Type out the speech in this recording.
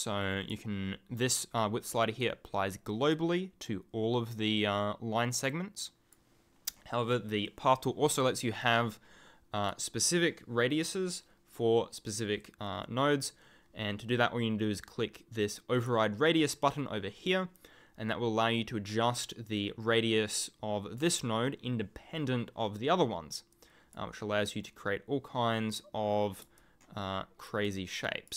So you can, this width slider here applies globally to all of the line segments. However, the path tool also lets you have specific radiuses for specific nodes. And to do that, all you need to do is click this override radius button over here, and that will allow you to adjust the radius of this node independent of the other ones, which allows you to create all kinds of crazy shapes.